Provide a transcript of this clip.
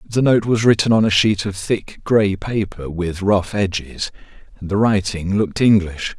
The note was written on a sheet of thick grey paper with rough edges, and the writing looked English.